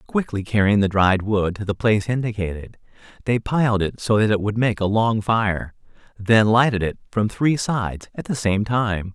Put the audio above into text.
Quickly carrying the dried wood to the place indicated, they piled it so that it would make a long fire, then lighted it from 3 sides at the same time.